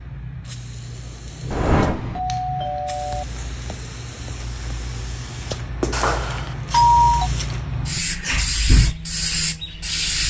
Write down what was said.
(no speech)